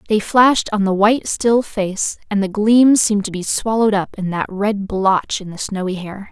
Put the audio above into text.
They flashed on the white, still face, and the gleams seemed to be swallowed up in that red blotch in the snowy hair.